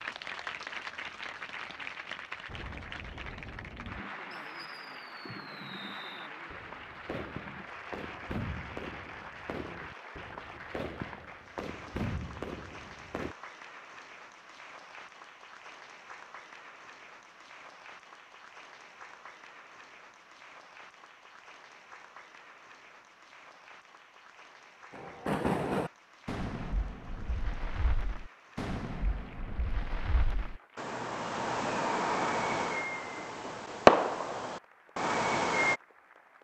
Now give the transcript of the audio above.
(no speech)